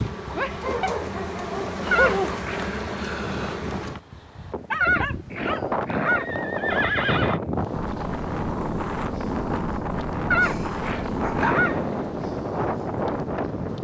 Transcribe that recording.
(no speech)